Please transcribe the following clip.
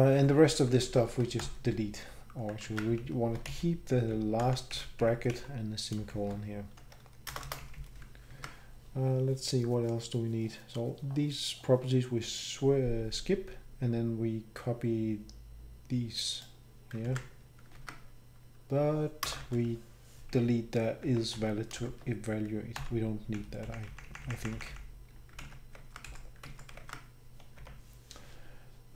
And the rest of this stuff we just delete. Or actually we want to keep the last bracket and the semicolon here. Let's see, what else do we need? So these properties we skip, and then we copy these here. But we delete that is valid to evaluate. We don't need that, I think.